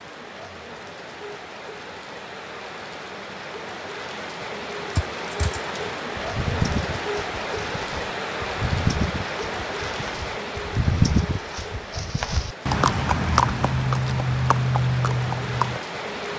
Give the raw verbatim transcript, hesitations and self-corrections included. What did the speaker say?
(no speech)